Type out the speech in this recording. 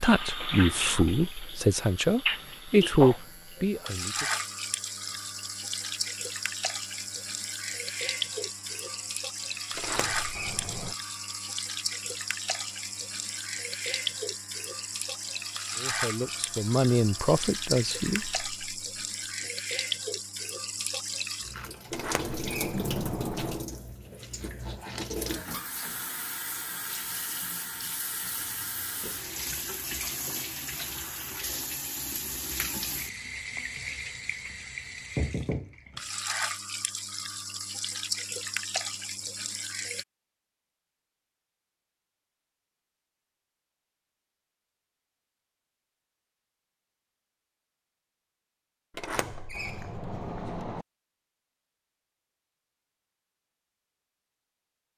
That, you fool, said Sancho. It will be only to... Also looks for money and profit, does he?